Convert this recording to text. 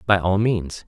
by all means,